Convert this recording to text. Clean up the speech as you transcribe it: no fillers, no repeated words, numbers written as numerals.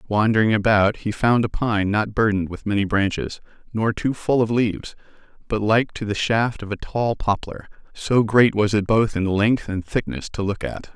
Wandering about, he found a pine not burdened with many branches, nor too full of leaves, but like to the shaft of a tall poplar. So great was it both in length and thickness to look at.